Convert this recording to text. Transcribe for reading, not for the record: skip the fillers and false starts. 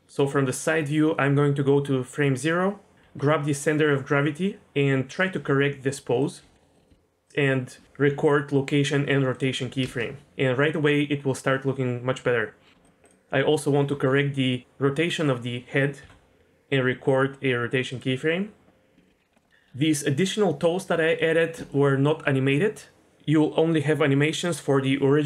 So from the side view, I'm going to go to frame 0, grab the center of gravity and try to correct this pose and record location and rotation keyframe. And right away, it will start looking much better. I also want to correct the rotation of the head and record a rotation keyframe. These additional toes that I added were not animated. You'll only have animations for the original